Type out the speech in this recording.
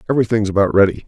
everything's about ready.